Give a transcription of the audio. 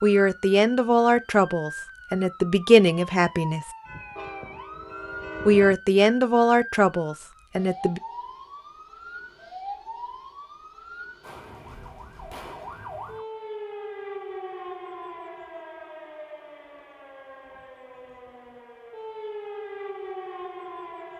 We are at the end of all our troubles, and at the beginning of happiness. We are at the end of all our troubles, and at the